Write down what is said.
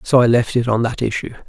So I left it on that issue.